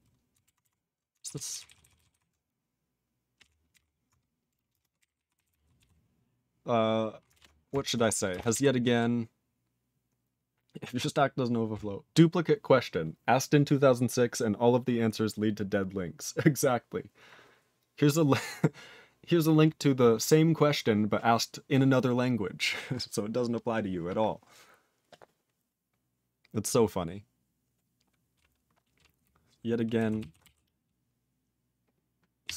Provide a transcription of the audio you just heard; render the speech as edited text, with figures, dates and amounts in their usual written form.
What's this? What should I say? Has yet again... If your stack doesn't overflow. Duplicate question. Asked in 2006 and all of the answers lead to dead links. Exactly. Here's a link to the same question but asked in another language. So it doesn't apply to you at all. It's so funny. Yet again...